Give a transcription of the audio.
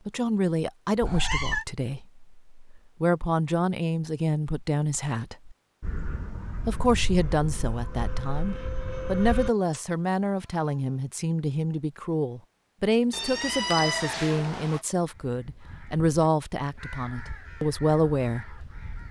But John, really, I don't wish to walk today. Whereupon John Ames again put down his hat. Of course she had done so at that time, but nevertheless her manner of telling him had seemed to him to be cruel. But Ames took his advice as being in itself good, and resolved to act upon it. He was well aware